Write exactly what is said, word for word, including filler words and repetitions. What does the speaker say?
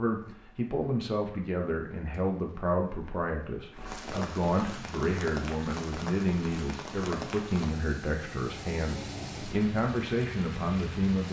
He pulled himself together and held the proud proprietress, a gaunt, gray-haired woman with knitting needles ever clicking in her dexterous hands, in conversation upon the theme of